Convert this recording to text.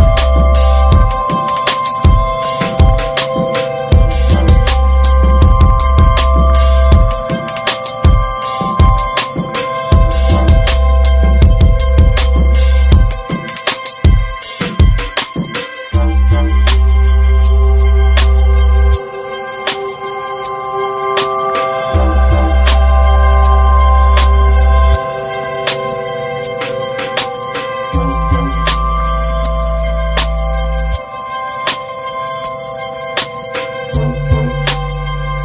(no speech)